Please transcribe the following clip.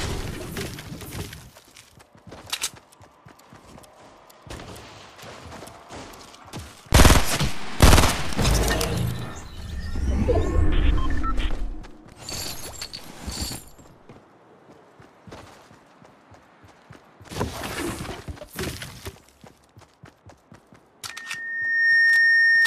(no speech)